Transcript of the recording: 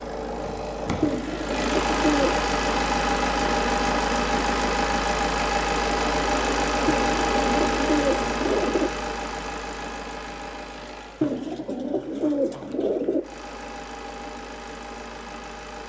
(no speech)